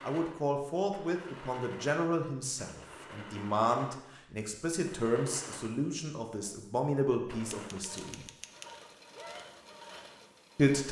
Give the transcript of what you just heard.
I would call forthwith upon the General himself and demand in explicit terms a solution of this abominable piece of mystery.